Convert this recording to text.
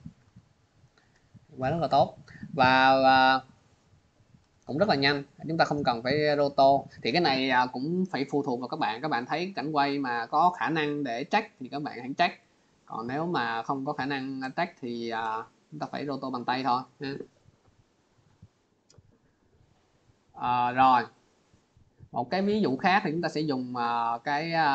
Và rất là tốt. Và cũng rất là nhanh, chúng ta không cần phải roto. Thì cái này cũng phải phụ thuộc vào các bạn thấy cảnh quay mà có khả năng để track thì các bạn hãy track, còn nếu mà không có khả năng track thì chúng ta phải roto bằng tay thôi. Rồi một cái ví dụ khác thì chúng ta sẽ dùng cái